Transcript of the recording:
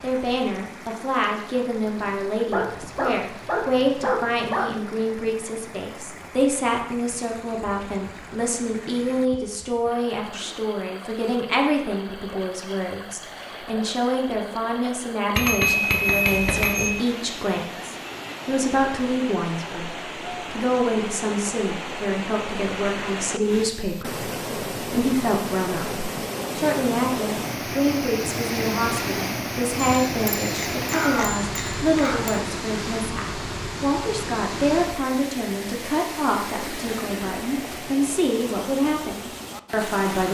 Their banner, a flag given them by Our Lady of the Square, waved defiantly in Green Breeks' face. They sat in a circle about him, listening eagerly to story after story, forgetting everything but the boy's words, and showing their fondness and admiration for the romancer in each glance. He was about to leave Winesburg, to go away to some city where he hoped to get work on a city newspaper, and he felt grown up. Shortly after, Green Breeks was in the hospital, his head bandaged, but otherwise little the worse for his mishap. Walter Scott thereupon determined to cut off that particular button and see what would happen. Terrified by